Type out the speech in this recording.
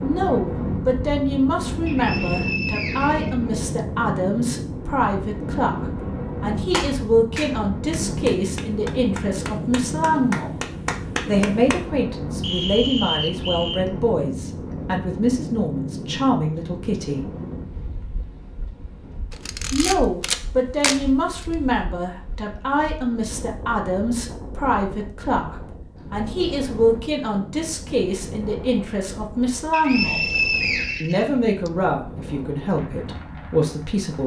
No, but then you must remember that I am Mr. Adams' private clerk, and he is working on this case in the interest of Miss Langmore. They had made acquaintance with Lady Miley's well-bred boys, and with Mrs. Norman's charming little Kitty. No, but then you must remember that I am Mr. Adams' private clerk, and he is working on this case in the interest of Miss Langmore. Never make a row if you can help it, was the peaceable